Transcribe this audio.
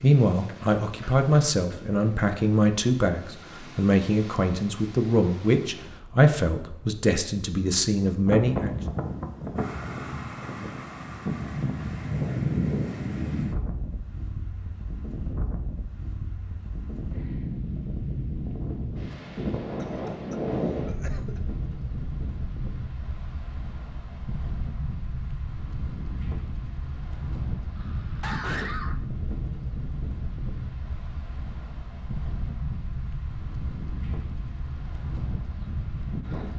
Meanwhile I occupied myself in unpacking my 2 bags, and making acquaintance with the room, which, I felt, was destined to be the scene of many